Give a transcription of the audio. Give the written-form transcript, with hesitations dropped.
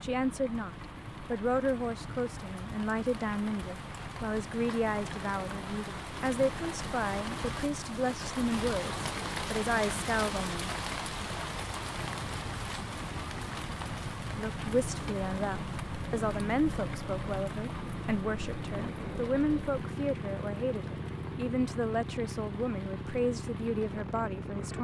She answered not, but rode her horse close to him and lighted down nimbly, while his greedy eyes devoured her beauty. As they passed by, the priest blessed him in words, but his eyes scowled on them, looked wistfully on Ralph. As all the menfolk spoke well of her, and worshipped her, the womenfolk feared her or hated her. Even to the lecherous old woman who had praised the beauty of her body for his